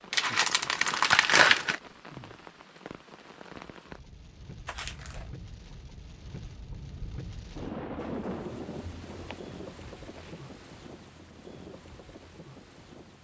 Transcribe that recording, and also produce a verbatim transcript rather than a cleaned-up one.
(no speech)